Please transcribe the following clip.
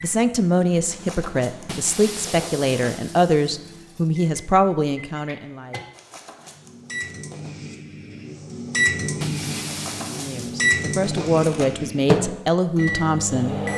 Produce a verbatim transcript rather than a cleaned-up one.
The sanctimonious hypocrite, the sleek speculator, and others whom he has probably encountered in life. The first award of which was made to Elihu Thompson